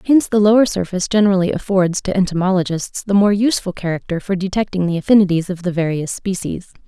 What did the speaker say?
Hence, the lower surface generally affords to entomologists the more useful character for detecting the affinities of the various species.